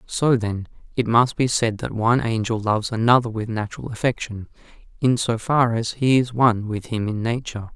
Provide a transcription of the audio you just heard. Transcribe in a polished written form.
So then, it must be said that one angel loves another with natural affection, insofar as he is one with him in nature.